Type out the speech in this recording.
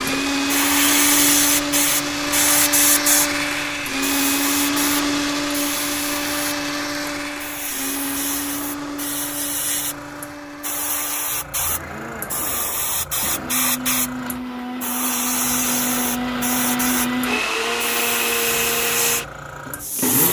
(no speech)